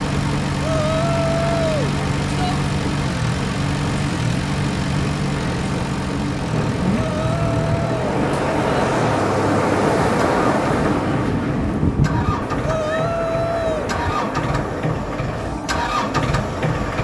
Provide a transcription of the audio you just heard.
(no speech)